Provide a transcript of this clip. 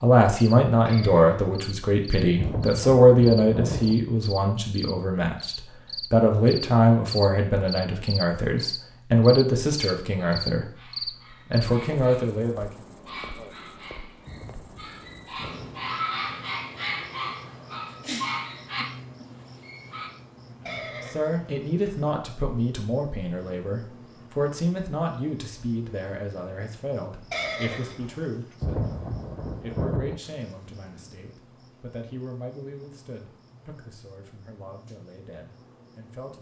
Alas, he might not endure, the which was great pity, that so worthy a knight as he was one should be overmatched. That of late time afore had been a knight of King Arthur's, and wedded the sister of King Arthur. And for King Arthur lay by Sir, it needeth not to put me to more pain or labour, for it seemeth not you to speed there as other has failed. If this be true, said Mother, it were great shame unto mine estate, but that he were mightily withstood, took the sword from her love that lay dead, and fell to